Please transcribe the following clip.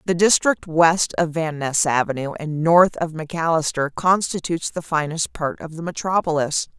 The district west of Van Ness Avenue and north of McAllister constitutes the finest part of the metropolis.